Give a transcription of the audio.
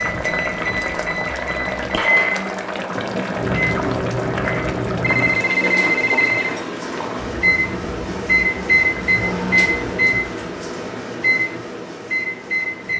(no speech)